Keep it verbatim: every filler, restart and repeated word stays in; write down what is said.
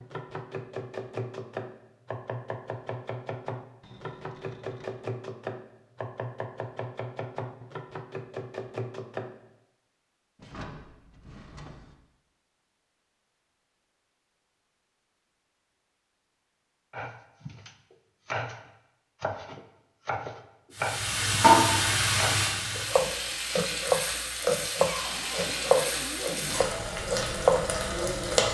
(no speech)